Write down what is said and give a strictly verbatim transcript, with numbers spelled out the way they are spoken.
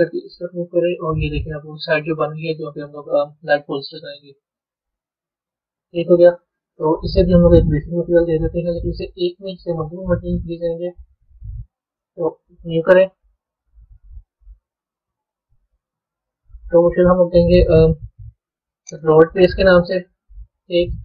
इस तरफ मूव करें और ये देखें आपको साइड जो बन गई है जो कि हम लोग लाइट पोल्स लगाएंगे। ठीक हो गया। तो इसे भी हम लोग एक बेसिक मटेरियल दे देते हैं, लेकिन इसे एक में से मल्टीपल मटेरियल दिए जाएंगे। तो न्यू करें तो फिर हम लोग देंगे रोड पेज के नाम से। ठीक,